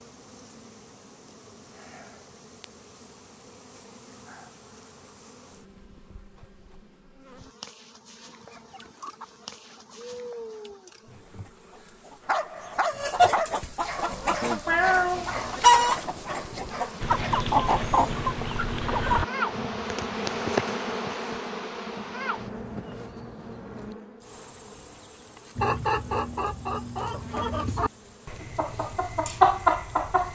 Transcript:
(no speech)